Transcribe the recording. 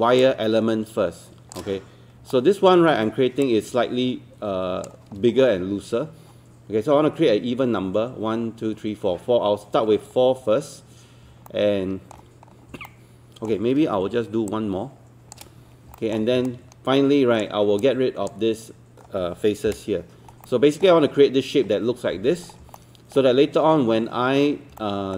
wire element first. Okay, so this one, right, I'm creating is slightly bigger and looser. Okay, so I want to create an even number, 1, 2, 3, 4. I'll start with 4 first, and okay, maybe I will just do one more. Okay, and then finally, right, I will get rid of this faces here. So basically, I want to create this shape that looks like this, so that later on when I